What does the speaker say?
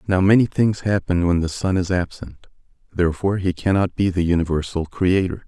Now many things happen when the Son is absent. Therefore, he cannot be the universal creator.